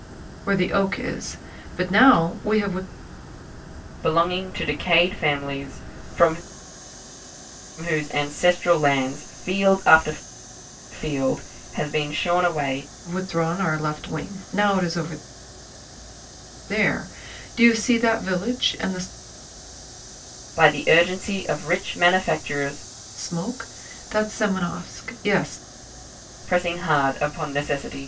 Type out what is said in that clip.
where the oak is. But now we have belonging to decayed families from whose ancestral lands, field after field, has been shorn away. Withdrawn our left wing. Now it is over there. Do you see that village and the... By the urgency of rich manufacturers. Smoke? That's Semenovsk, yes. Pressing hard upon necessity.